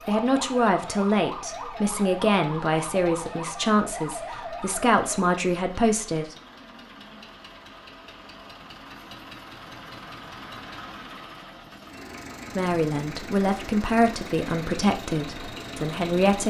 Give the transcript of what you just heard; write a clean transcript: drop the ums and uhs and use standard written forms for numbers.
They had not arrived till late, missing again by a series of mischances the scouts Marjorie had posted. Maryland were left comparatively unprotected, and Henrietta